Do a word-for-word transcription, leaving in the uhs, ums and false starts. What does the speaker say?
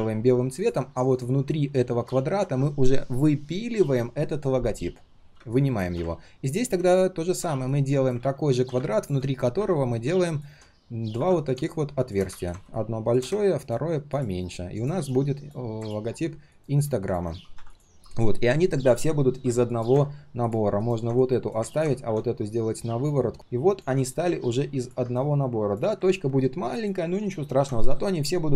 белым цветом, а вот внутри этого квадрата мы уже выпиливаем этот логотип. Вынимаем его. И здесь тогда то же самое. Мы делаем такой же квадрат, внутри которого мы делаем два вот таких вот отверстия. Одно большое, а второе поменьше. И у нас будет логотип Инстаграма. Вот. И они тогда все будут из одного набора. Можно вот эту оставить, а вот эту сделать на выворотку. И вот они стали уже из одного набора. Да, точка будет маленькая, но ничего страшного. Зато они все будут